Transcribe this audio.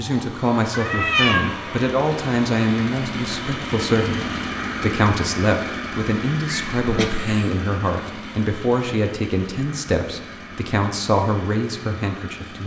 Wishing to call myself your friend, but at all times I am your most respectful servant." The Countess left, with an indescribable pang in her heart, and before she had taken 10 steps, the Count saw her raise her handkerchief to